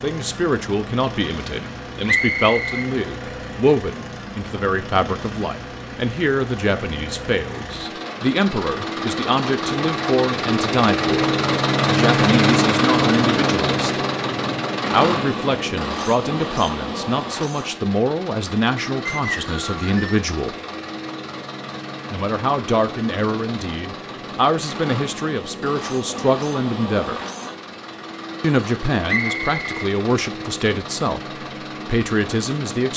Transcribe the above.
Things spiritual cannot be imitated. They must be felt and lived, woven into the very fabric of life. And here the Japanese fails. The emperor is the object to live for and to die for. The Japanese is not an individualist. Our reflection brought into prominence not so much the moral as the national consciousness of the individual. No matter how dark in error and deed, ours has been a history of spiritual struggle and endeavor. The religion of Japan is practically a worship of the state itself. Patriotism is the